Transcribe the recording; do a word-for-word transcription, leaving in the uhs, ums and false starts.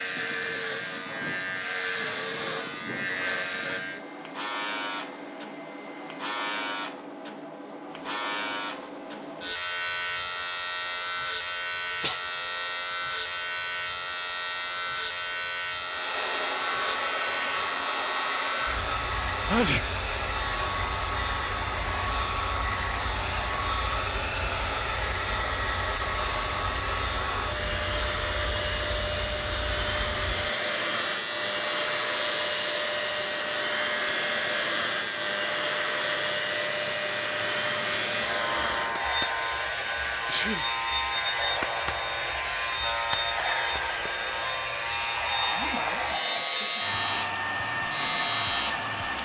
(no speech)